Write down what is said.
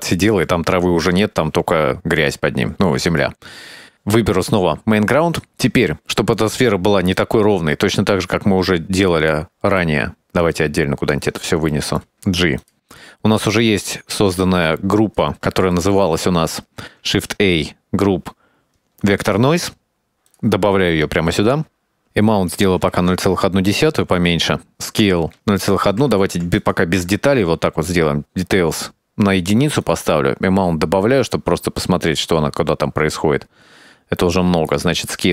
сидел, и там травы уже нет, там только грязь под ним, ну, земля. Выберу снова main ground. Теперь, чтобы эта сфера была не такой ровной, точно так же, как мы уже делали ранее. Давайте отдельно куда-нибудь это все вынесу. G. У нас уже есть созданная группа, которая называлась у нас Shift-A Group Vector Noise. Добавляю ее прямо сюда. Amount сделаю пока 0,1 поменьше. Scale 0,1. Давайте пока без деталей вот так вот сделаем. Details на единицу поставлю. Amount добавляю, чтобы просто посмотреть, что она, куда там происходит. Это уже много. Значит, Scale